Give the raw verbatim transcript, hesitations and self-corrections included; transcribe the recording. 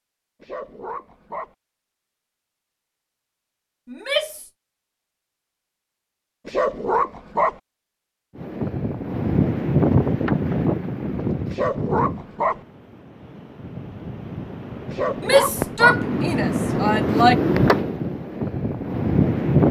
Miss! Mister Penis, I'd like...